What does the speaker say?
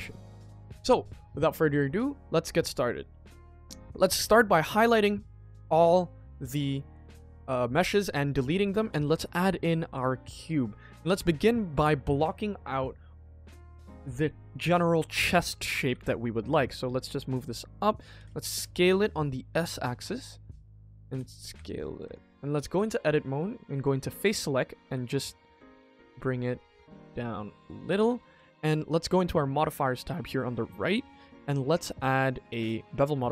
So without further ado, let's get started. Let's start by highlighting all the meshes and deleting them, and let's add in our cube. Let's begin by blocking out the general chest shape that we would like. So let's just move this up. Let's scale it on the S-axis and scale it. And let's go into edit mode and go into face select and just bring it down a little. And let's go into our modifiers tab here on the right, and let's add a bevel modifier.